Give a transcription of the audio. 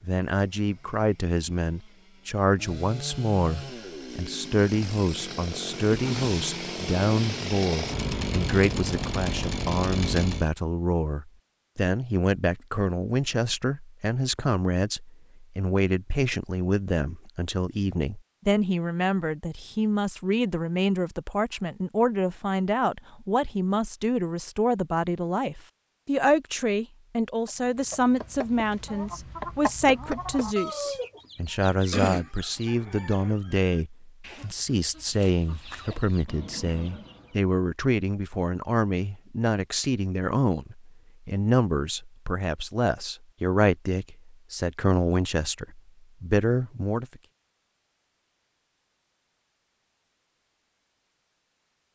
Then Ajib cried to his men, "Charge once more!" and sturdy host on sturdy host down bore, and great was the clash of arms and battle roar. Then he went back to Colonel Winchester and his comrades, and waited patiently with them until evening. Then he remembered that he must read the remainder of the parchment in order to find out what he must do to restore the body to life. The oak tree, and also the summits of mountains, was sacred to Zeus. And Shahrazad perceived the dawn of day, and ceased saying her permitted say. They were retreating before an army not exceeding their own, in numbers perhaps less. "You're right, Dick," said Colonel Winchester. "Bitter mortification."